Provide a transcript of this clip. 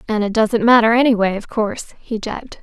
And it doesn't matter anyway, of course, he jibed.